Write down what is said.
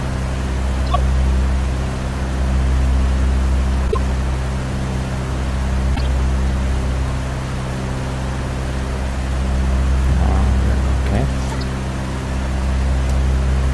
(no speech)